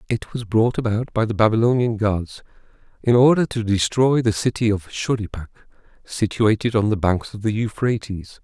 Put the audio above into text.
It was brought about by the Babylonian gods in order to destroy the city of Shurippak, situated on the banks of the Euphrates.